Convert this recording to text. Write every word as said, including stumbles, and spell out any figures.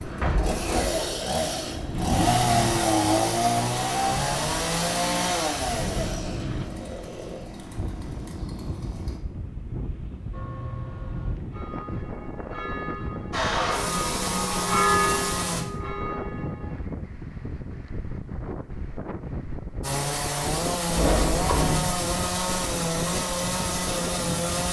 (no speech)